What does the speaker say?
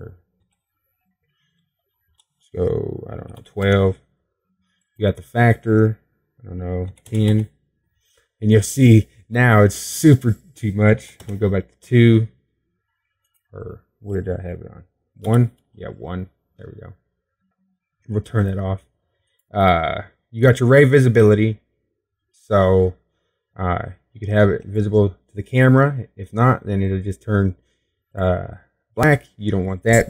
So I don't know, 12. You got the factor, I don't know, 10. And you'll see now it's super too much. We'll go back to 2. Or where did I have it on? 1? Yeah, 1. There we go. We'll turn that off. You got your ray visibility. So you could have it visible to the camera. If not, then it'll just turn black. You don't want that.